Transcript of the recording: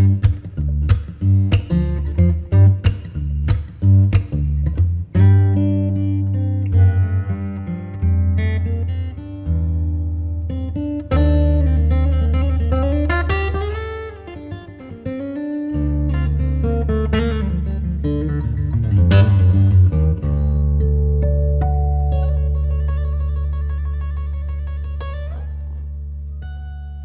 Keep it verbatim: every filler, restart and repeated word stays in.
(no speech)